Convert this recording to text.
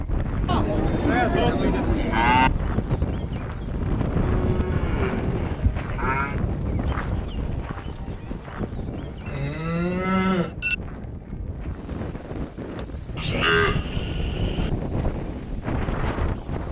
(no speech)